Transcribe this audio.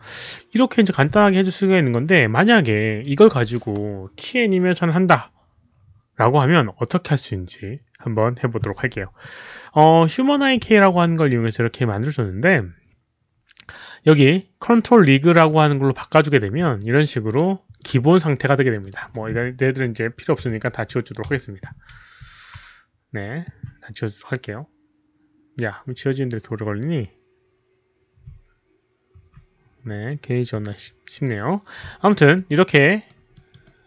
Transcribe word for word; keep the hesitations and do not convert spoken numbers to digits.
이렇게 이제 간단하게 해줄 수가 있는 건데, 만약에 이걸 가지고 키 애니메이션을 한다 라고 하면 어떻게 할 수 있는지 한번 해보도록 할게요. 어, 휴머나이K라고 하는 걸 이용해서 이렇게 만들어줬는데, 여기 컨트롤 리그라고 하는 걸로 바꿔주게 되면 이런 식으로 기본 상태가 되게 됩니다. 뭐 이거 얘들은 이제 필요 없으니까 다 지워주도록 하겠습니다. 네, 다 지워주도록 할게요. 야, 지워지는데 이렇게 오래 걸리니? 네, 괜히 지웠나 싶네요. 아무튼 이렇게